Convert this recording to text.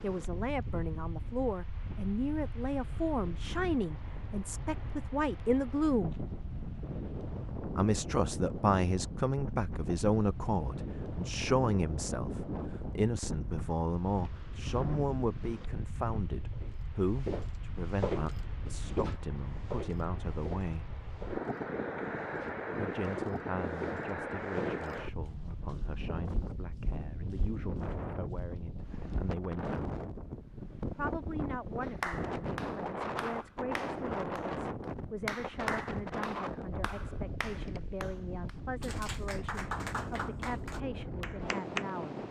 There was a lamp burning on the floor, and near it lay a form, shining and specked with white in the gloom. I mistrust that by his coming back of his own accord and showing himself innocent before them all, someone would be confounded, who, to prevent that, stopped him and put him out of the way. Her gentle hand adjusted Rachel's shawl upon her shining black hair in the usual manner of her wearing it, and they went out. Probably not one of you, my friends, who glanced graciously over this, was ever shut up in a dungeon under expectation of bearing the unpleasant operation of decapitation within half an hour.